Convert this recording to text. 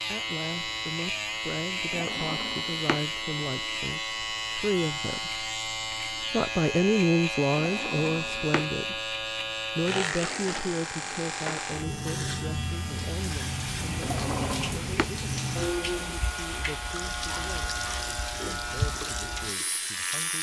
At last, the most bragged about boxes arrived from Leipzig, 3 of them. Not by any means large or splendid, nor did Bessie appear to take out any sort of dresses or ornaments from the hungry